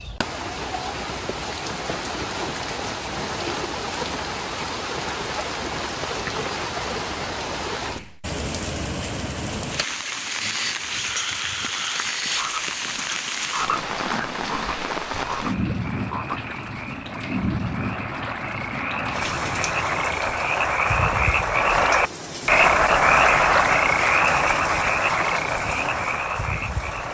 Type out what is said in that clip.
(no speech)